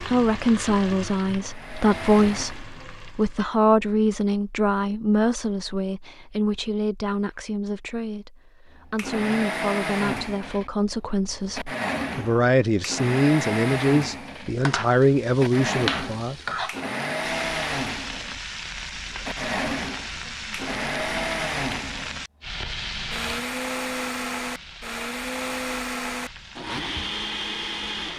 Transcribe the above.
How reconcile those eyes, that voice, with the hard reasoning, dry, merciless way in which he laid down axioms of trade, and serenely followed them out to their full consequences? The variety of scenes and images, the untiring evolution of plot.